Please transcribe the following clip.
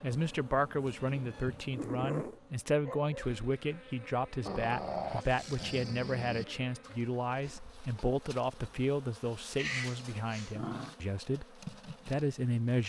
As Mr. Barker was running the 13th run, instead of going to his wicket, he dropped his bat, a bat which he had never had a chance to utilize, and bolted off the field as though Satan was behind him. Suggested. That is in a measure